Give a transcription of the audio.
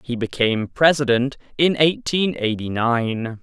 He became president in 1889.